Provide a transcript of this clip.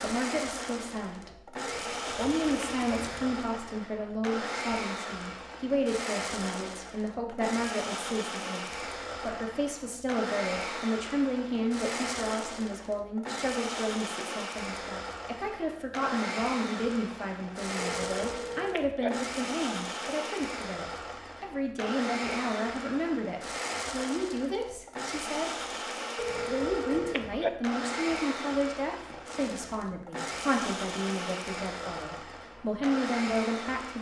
The market is still silent. Only in the silence King Boston heard a low, sobbing sound. He waited for a few moments, in the hope that Margaret would say something. But her face was still averted, and the trembling hand that Mr. Austin was holding struggled to release itself from his heart. If I could have forgotten the wrong he did me 5 years ago, I might have been a different man, but I couldn't forget it. Every day and every hour I have remembered it. Will you do this? She said. Will you bring to light the mystery of my father's death? Say despondently, haunted by the image of his dead father. Will Henry then go back to